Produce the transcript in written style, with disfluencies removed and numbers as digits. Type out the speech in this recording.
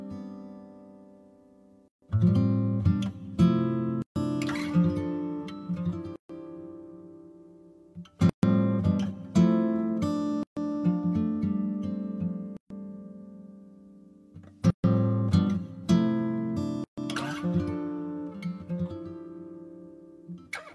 (no speech)